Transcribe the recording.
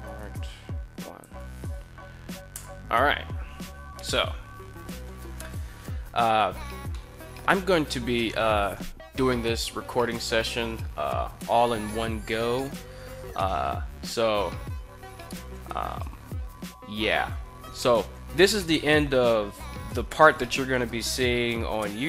Part 1. Alright, so I'm going to be doing this recording session all in one go. Yeah, so this is the end of the part that you're going to be seeing on YouTube.